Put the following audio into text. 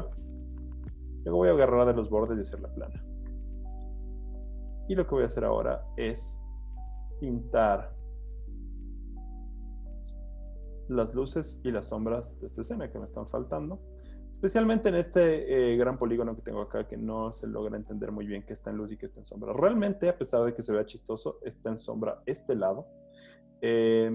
Luego voy a agarrar de los bordes y hacerla plana. Y lo que voy a hacer ahora es pintar las luces y las sombras de esta escena que me están faltando. Especialmente en este gran polígono que tengo acá, que no se logra entender muy bien qué está en luz y qué está en sombra. Realmente, a pesar de que se vea chistoso, está en sombra este lado.